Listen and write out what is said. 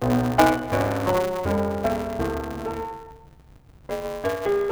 (no speech)